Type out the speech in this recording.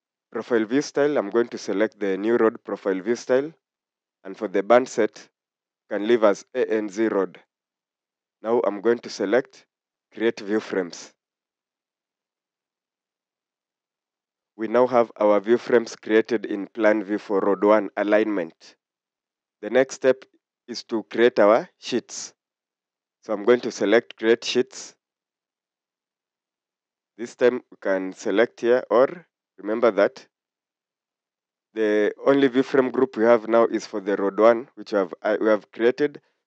profile view style, I'm going to select the new road profile view style, and for the band set, you can leave as ANZ road. Now I'm going to select create view frames. We now have our view frames created in plan view for road 1 alignment. The next step is to create our sheets. So I'm going to select create sheets. This time we can select here, or remember that the only view frame group we have now is for the road 1, which we have created.